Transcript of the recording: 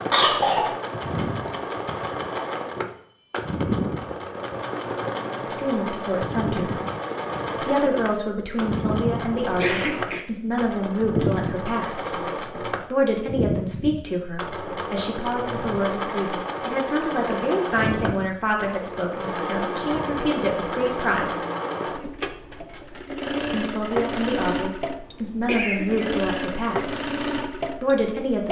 Skiing went to Fort Sumter. The other girls were between Sylvia and the arbor, and none of them moved to let her pass. Nor did any of them speak to her, as she paused with a word of greeting. It had sounded like a very fine thing when her father had spoken it, so she had repeated it with great pride. And Sylvia and the arbor, and none of them moved to let her pass. Nor did any of them